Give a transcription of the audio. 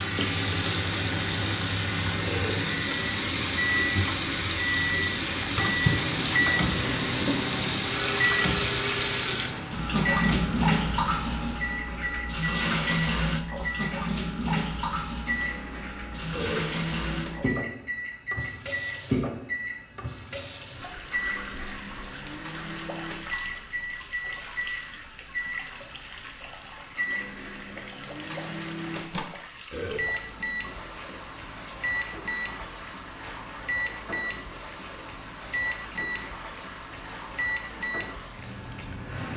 (no speech)